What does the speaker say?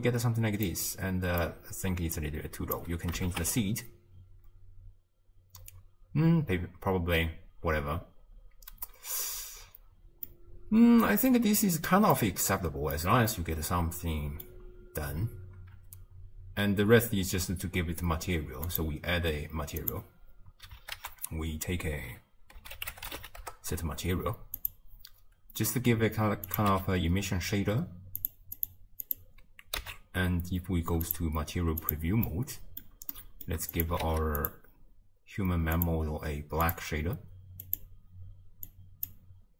get something like this, and I think it's a little bit too low. You can change the seed. Probably whatever. I think this is kind of acceptable as long as you get something done. And the rest is just to give it material. So we add a material. We take a set material. Just to give a kind of a emission shader. And if we go to material preview mode, let's give our human man model a black shader.